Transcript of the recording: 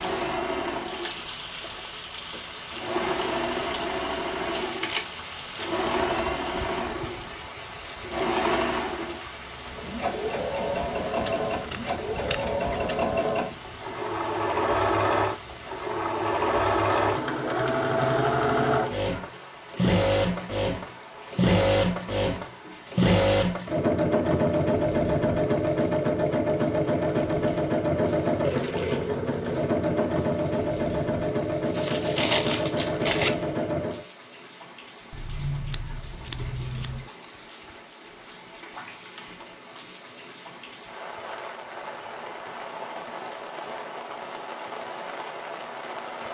(no speech)